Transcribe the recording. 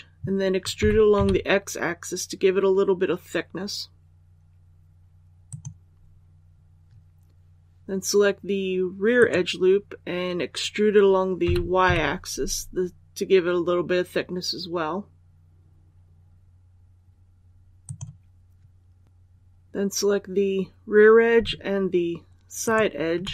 And then extrude it along the x-axis to give it a little bit of thickness. Then select the rear edge loop and extrude it along the y-axis to give it a little bit of thickness as well. Then select the rear edge and the side edge